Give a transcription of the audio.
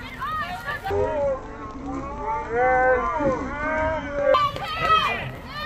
(no speech)